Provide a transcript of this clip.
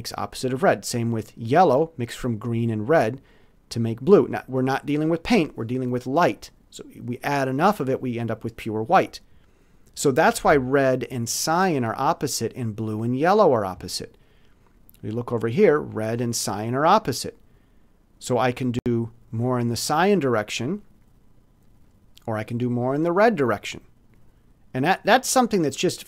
makes opposite of red. Same with yellow, mixed from green and red to make blue. Now, we're not dealing with paint, we're dealing with light. So we add enough of it, we end up with pure white. So that's why red and cyan are opposite and blue and yellow are opposite. We look over here, red and cyan are opposite. So I can do more in the cyan direction, or I can do more in the red direction. And that's something that's just